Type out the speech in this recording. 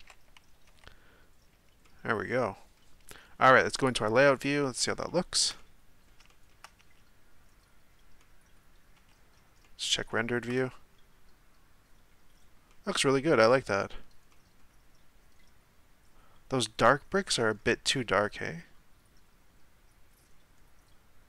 There we go. Alright, let's go into our layout view. Let's see how that looks. Let's check rendered view. Looks really good. I like that. Those dark bricks are a bit too dark, hey?